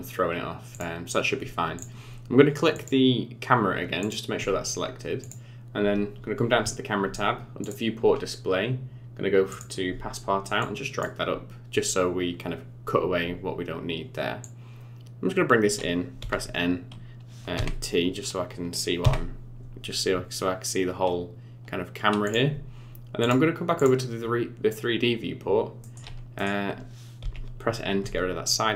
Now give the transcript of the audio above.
throwing it off, so that should be fine. I'm going to click the camera again just to make sure that's selected, and then I'm going to come down to the camera tab under viewport display. I'm going to go to pass part out and just drag that up just so we kind of cut away what we don't need there. I'm just going to bring this in, press N and T just so I can see what I'm so I can see the whole kind of camera here. And then I'm going to come back over to the 3D viewport, press N to get rid of that side